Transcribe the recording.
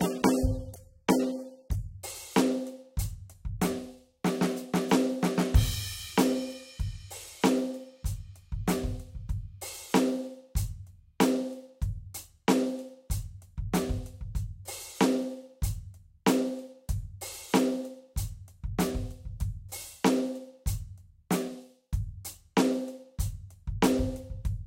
(no speech)